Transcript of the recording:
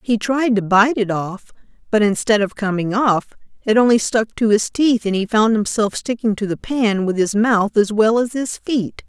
He tried to bite it off, but instead of coming off, it only stuck to his teeth, and he found himself sticking to the pan with his mouth as well as his feet.